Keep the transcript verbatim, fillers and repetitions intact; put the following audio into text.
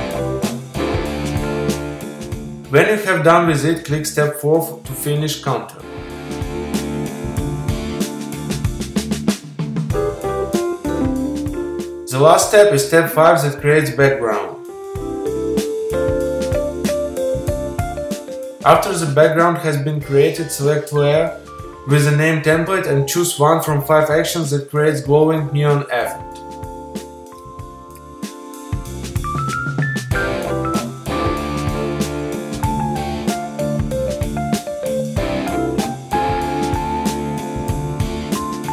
When you have done with it, click step four to finish counter. The last step is step five that creates background. After the background has been created, select layer with the name template and choose one from five actions that creates glowing neon effect.